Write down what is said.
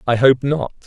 I hope not.